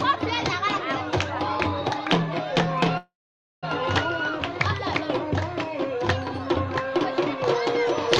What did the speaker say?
(no speech)